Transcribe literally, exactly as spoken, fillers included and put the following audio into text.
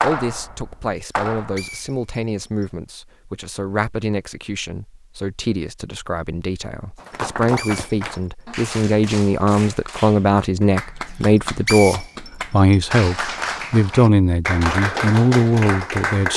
All this took place by one of those simultaneous movements which are so rapid in execution, so tedious to describe in detail. He sprang to his feet and, disengaging the arms that clung about his neck, made for the door. By his help, lived on in their dungeon when all the world thought they had